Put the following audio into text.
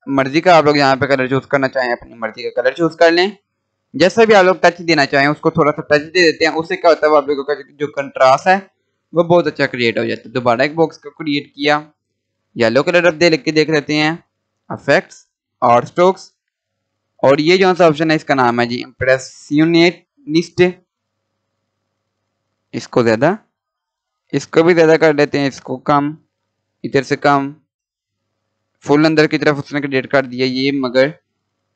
मर्जी का आप लोग यहाँ पे कलर चूज करना चाहें अपनी मर्जी का कलर चूज कर लें। जैसा भी आप लोग टच देना चाहें उसको थोड़ा सा टच दे देते हैं, उससे क्या होता है आप लोगों का जो कंट्रास्ट है वो बहुत अच्छा क्रिएट हो जाता है। दोबारा एक बॉक्स को क्रिएट किया, येलो कलर अब देख लेते हैं, इफेक्ट्स और स्ट्रोक्स, और ये जो सा ऑप्शन है इसका नाम है जी इम्प्रेशनिस्ट। इसको ज़्यादा, इसको भी ज़्यादा कर देते हैं, इसको कम, इधर से कम, फुल अंदर की तरफ उसने क्रिएट कर दिया ये, मगर